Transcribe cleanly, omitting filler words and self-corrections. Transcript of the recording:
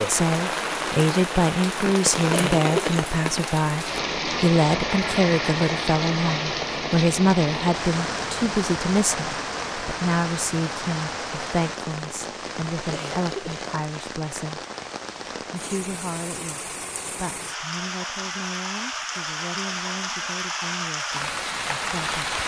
So, aided by inquiries here and there from the passer-by, he led and carried the little fellow home, where his mother had been too busy to miss him, but now received him with thankfulness and with an eloquent Irish blessing. And she was hard at work, but the minute I told my aunt, she was ready and willing to go to Jane Wilson and start up.